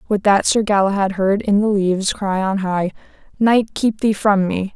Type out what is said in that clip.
With that Sir Galahad heard in the leaves cry on high, "Knight, keep thee from me."